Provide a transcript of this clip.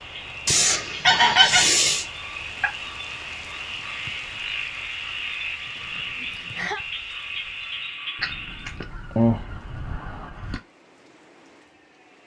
(no speech)